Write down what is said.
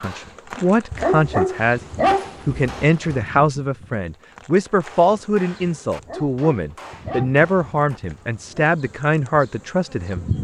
What conscience has he who can enter the house of a friend, whisper falsehood and insult to a woman that never harmed him, and stab the kind heart that trusted him?